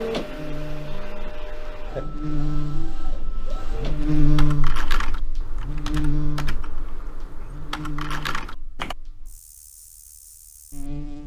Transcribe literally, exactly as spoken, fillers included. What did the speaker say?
(no speech)